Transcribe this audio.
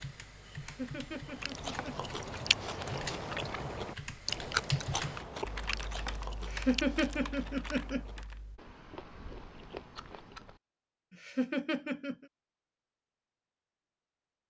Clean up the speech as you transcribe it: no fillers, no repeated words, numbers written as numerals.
(no speech)